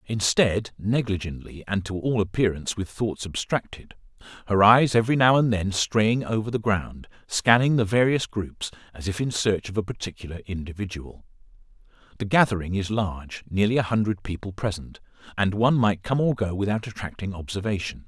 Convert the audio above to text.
Instead, negligently and to all appearance with thoughts abstracted, her eyes every now and then straying over the ground, scanning the various groups as if in search of a particular individual. The gathering is large, nearly 100 people present, and one might come or go without attracting observation.